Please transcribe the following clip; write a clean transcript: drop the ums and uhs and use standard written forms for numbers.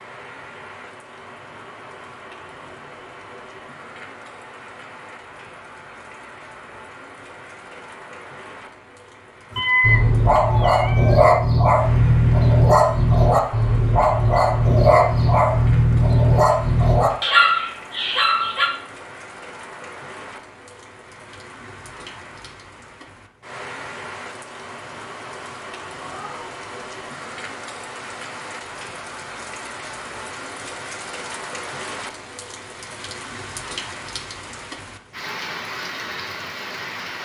(no speech)